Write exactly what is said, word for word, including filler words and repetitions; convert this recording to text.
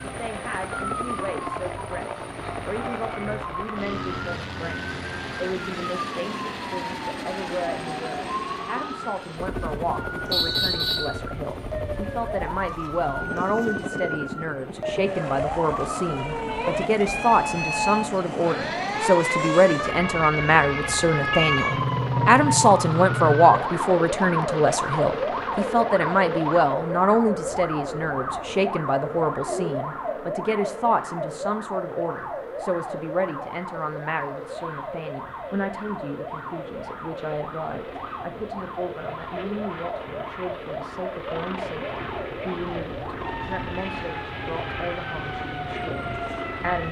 they had in any way spoke French, or even got the most rudimentary form of French, it would be the most dangerous business that ever were in the world. Adam Salton went for a walk before returning to Lesser Hill. He felt that it might be well, not only to steady his nerves, shaken by the horrible scene, but to get his thoughts into some sort of order, so as to be ready to enter on the matter with Sir Nathaniel. Adam Salton went for a walk before returning to Lesser Hill. He felt that it might be well, not only to steady his nerves, shaken by the horrible scene, but to get his thoughts into some sort of order, so as to be ready to enter on the matter with Sir Nathaniel. When I told you the conclusions at which I arrived, I put in the foreground that meaning Watford should, for the sake of their own safety, be removed, and that the monsters brought all the harm should be destroyed. Adam